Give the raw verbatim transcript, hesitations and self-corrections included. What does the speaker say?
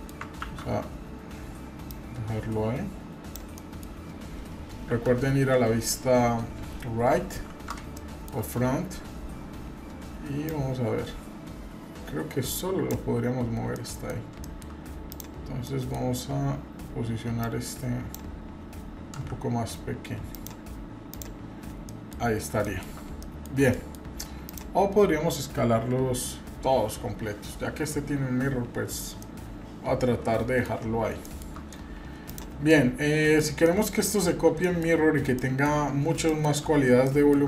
a dejarlo ahí. Recuerden ir a la vista right o front y vamos a ver, creo que solo lo podríamos mover hasta ahí. Entonces vamos a posicionar este un poco más pequeño, ahí estaría bien. O podríamos escalarlos todos completos, ya que este tiene un mirror, pues voy a tratar de dejarlo ahí. Bien, eh, si queremos que esto se copie en mirror y que tenga muchas más cualidades de volumen,